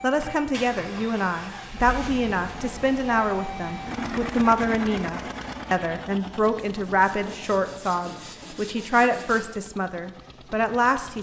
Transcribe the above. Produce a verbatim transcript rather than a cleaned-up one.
Let us come together, you and I. That will be enough to spend an hour with them, with the mother and Nina," together, and broke into rapid, short sobs, which he tried at first to smother, but at last he